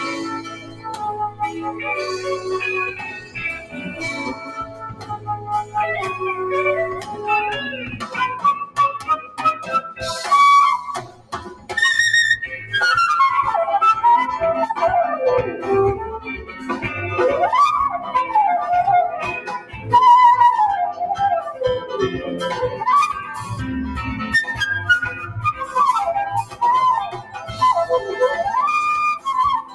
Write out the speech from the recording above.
(no speech)